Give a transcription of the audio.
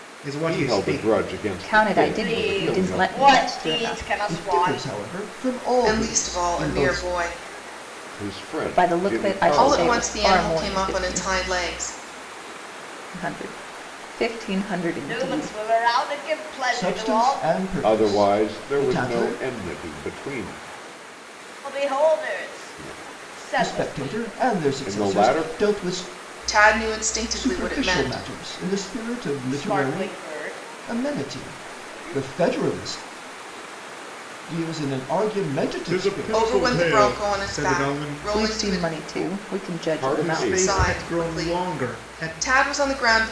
Is what he held a grudge against. Counted identity. He didn't let what deeds can us watch? However, from all and least of all, a mere boy. His friend. By the look of it, I all at once the animal came up on its hind legs. 1,500 indeed. Humans will around and give pleasure to all. Otherwise, there was no enmity between them. Beholders. The spectator and their successors dealt with Tad knew instinctively what it meant. Matters in the spirit of literary amenity. The Federalist deals in an argumentative spirit. Over went the Bronco on its back, rolling to money too. We can judge the amount. His face had grown longer. Tad was on the ground.